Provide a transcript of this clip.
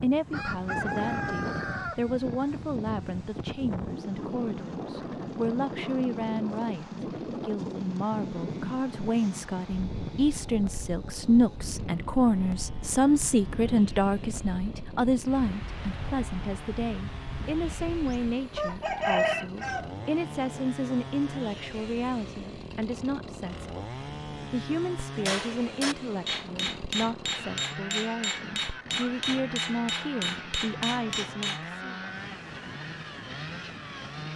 In every palace of that day, there was a wonderful labyrinth of chambers and corridors, where luxury ran riot, gilding, marble, carved wainscoting, eastern silks, nooks and corners, some secret and dark as night, others light and pleasant as the day. In the same way, nature, also, in its essence is an intellectual reality, and is not sensible. The human spirit is an intellectual, not sensible reality. The ear does not hear, the eye does not see.